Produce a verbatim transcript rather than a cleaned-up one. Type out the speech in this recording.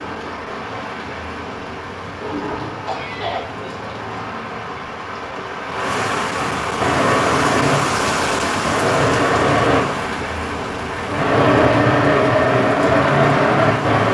(no speech)